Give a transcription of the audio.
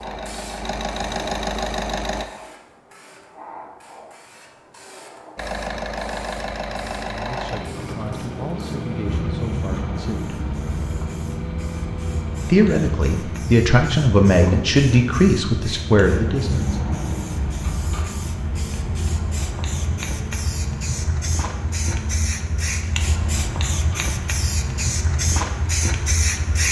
Theoretically, the attraction of a magnet should decrease with the square of the distance.